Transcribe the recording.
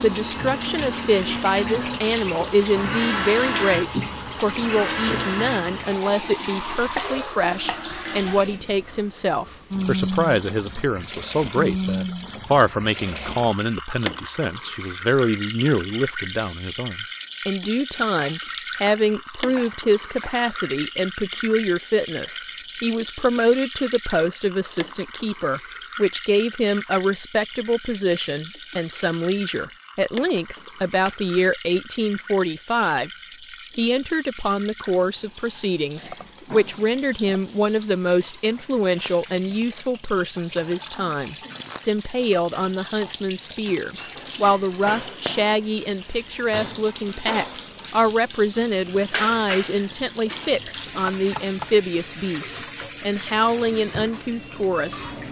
The destruction of fish by this animal is indeed very great, for he will eat none unless it be perfectly fresh, and what he takes himself." Her surprise at his appearance was so great that, far from making a calm and independent descent, she was very nearly lifted down in his arms. In due time, having proved his capacity and peculiar fitness, he was promoted to the post of assistant keeper, which gave him a respectable position and some leisure. At length, about the year 1845, he entered upon the course of proceedings which rendered him one of the most influential and useful persons of his time. Impaled on the huntsman's spear, while the rough, shaggy, and picturesque-looking pack are represented with eyes intently fixed on the amphibious beast, and howling in uncouth chorus,